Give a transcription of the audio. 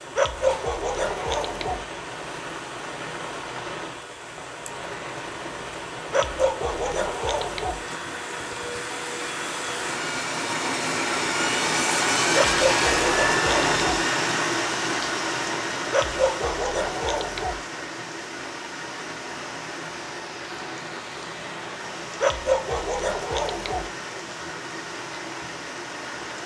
(no speech)